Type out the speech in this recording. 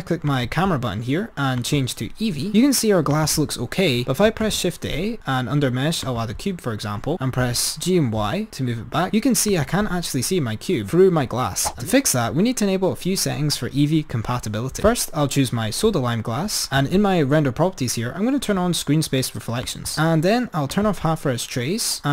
click my camera button here and change to Eevee, you can see our glass looks okay, but if I press Shift A and under mesh I'll add a cube for example, and press G and Y to move it back, you can see I can't actually see my cube through my glass. To fix that, we need to enable a few settings for Eevee compatibility. First, I'll choose my Soda Lime glass, and in my render properties here, I'm going to turn on screen space reflections, and then I'll turn off half res trace,